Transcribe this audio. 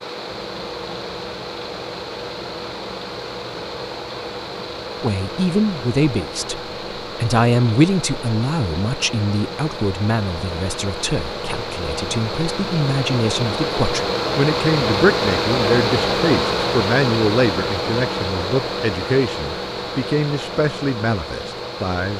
Weigh even with a beast, and I am willing to allow much in the outward manner of the restaurateur calculated to impress the imagination of the quadroon. When it came to brickmaking, their distaste for manual labor in connection with book education became especially manifest. 5